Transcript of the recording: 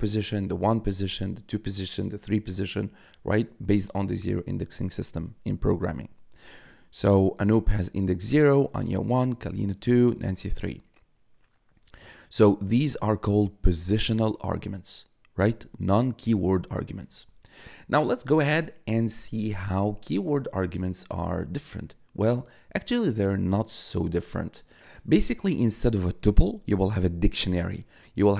position, the 1 position, the 2 position, the 3 position, right? Based on the 0 indexing system in programming. So Anoop has index 0, Anya 1, Kalina 2, Nancy 3. So these are called positional arguments, right? Non-keyword arguments. Now let's go ahead and see how keyword arguments are different. Well, actually they're not so different. Basically, instead of a tuple, you will have a dictionary. You will